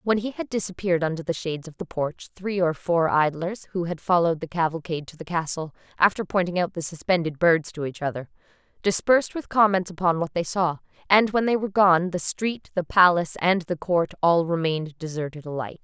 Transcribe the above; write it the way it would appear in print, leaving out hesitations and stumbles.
When he had disappeared under the shades of the porch, 3 or 4 idlers, who had followed the cavalcade to the castle, after pointing out the suspended birds to each other, dispersed with comments upon what they saw, and when they were gone, the street, the palace, and the court all remained deserted alike.